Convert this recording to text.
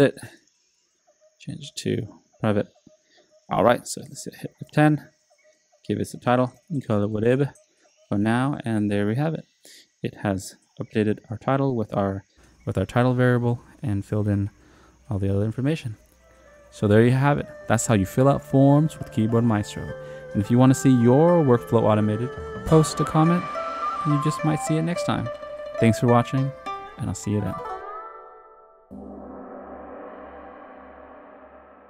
it. Change it to private. All right, so let's hit F10. Give it a title. You can call it whatever for now, and there we have it. It has updated our title with our title variable and filled in all the other information. So there you have it. That's how you fill out forms with Keyboard Maestro. And if you want to see your workflow automated, post a comment and you just might see it next time. Thanks for watching, and I'll see you then.